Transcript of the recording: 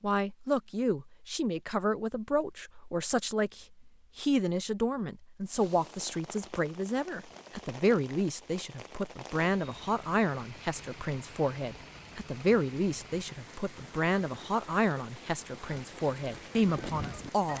Why, look you, she may cover it with a brooch, or such like heathenish adornment, and so walk the streets as brave as ever. At the very least they should have put the brand of a hot iron on Hester Prynne's forehead. At the very least they should have put the brand of a hot iron on Hester Prynne's forehead. Shame upon us all!